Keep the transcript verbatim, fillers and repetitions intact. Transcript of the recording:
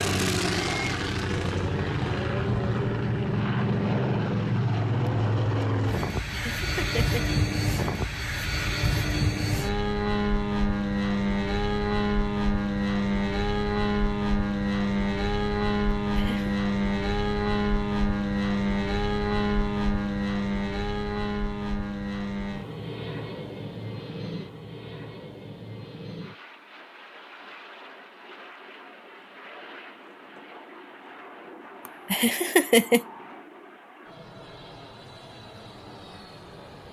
(no speech)